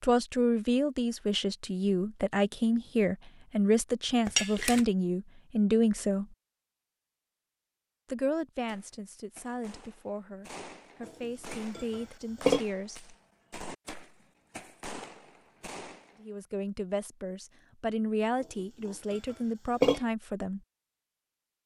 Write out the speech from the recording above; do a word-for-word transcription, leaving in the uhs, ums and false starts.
'Twas to reveal these wishes to you that I came here and risked the chance of offending you in doing so." The girl advanced and stood silent before her, her face being bathed in tears. He was going to vespers, but in reality it was later than the proper time for them.